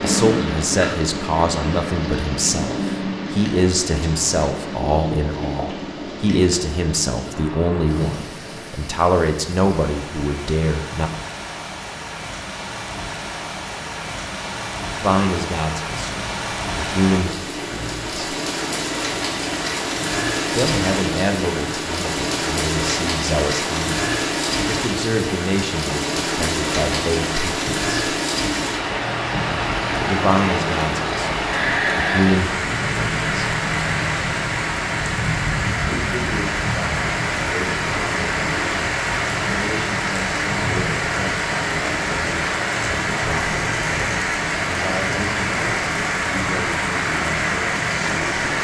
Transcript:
Sultan has set his cause on nothing but himself. He is to himself all in all. He is to himself the only one, and tolerates nobody who would dare not. Thine is God's history, human Then have an admirable time when we see zealous hunger. Just observe the nation is defended by bold patriots. Divine is God's history, human